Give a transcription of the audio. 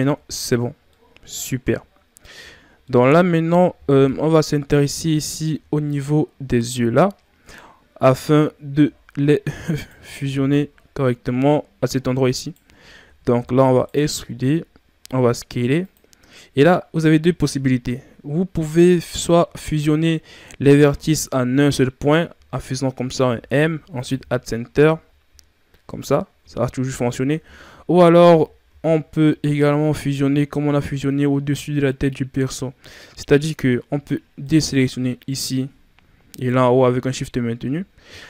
Maintenant, c'est bon. Super. Donc là, maintenant, on va s'intéresser ici au niveau des yeux là, afin de les fusionner correctement à cet endroit ici. Donc là, on va extruder, on va scaler. Et là, vous avez deux possibilités. Vous pouvez soit fusionner les vertices en un seul point, en faisant comme ça un M, ensuite Add Center, comme ça va toujours fonctionner. Ou alors, on peut également fusionner comme on a fusionné au-dessus de la tête du perso. C'est-à-dire qu'on peut désélectionner ici et là en haut avec un Shift maintenu.